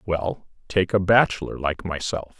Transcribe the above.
Well, take a bachelor like myself.